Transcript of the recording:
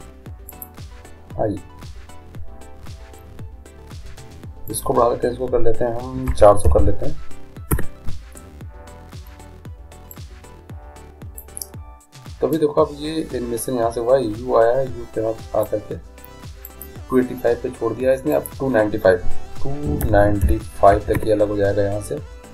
आई। इसको बढ़ा देते हैं, इसको कर लेते हैं हम 400 कर लेते हैं। तो अभी देखो अब ये एनिमेशन यहाँ से हुआ, यू आया है, यू पे आ करके 285 पे छोड़ दिया इसने। अब 295 तक ये अलग हो जाएगा यहाँ से।